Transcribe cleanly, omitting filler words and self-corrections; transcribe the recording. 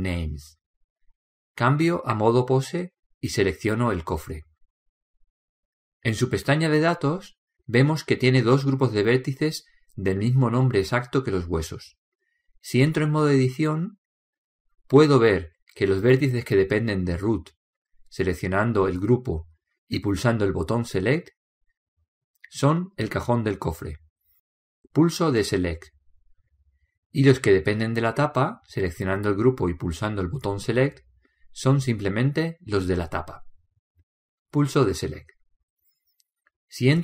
Names. Cambio a modo pose y selecciono el cofre. En su pestaña de datos vemos que tiene dos grupos de vértices del mismo nombre exacto que los huesos. Si entro en modo edición, puedo ver que los vértices que dependen de root, seleccionando el grupo y pulsando el botón Select, son el cajón del cofre. Pulso Deselect. Y los que dependen de la tapa, seleccionando el grupo y pulsando el botón Select, son simplemente los de la tapa. Pulso Deselect. Si entro